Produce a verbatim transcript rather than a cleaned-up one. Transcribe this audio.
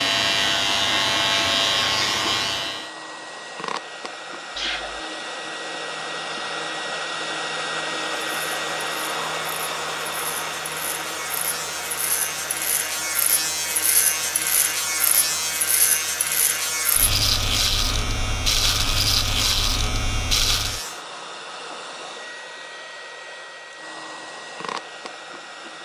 (no speech)